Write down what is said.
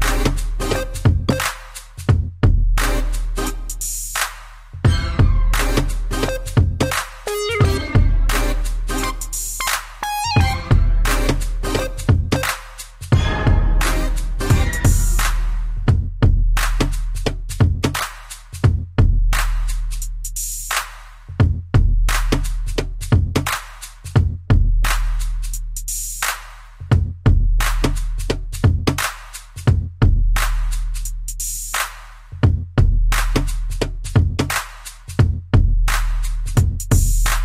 (no speech)